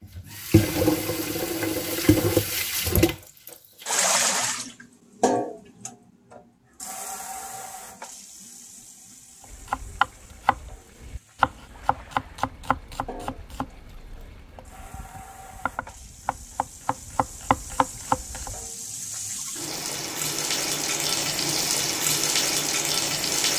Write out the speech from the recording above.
(no speech)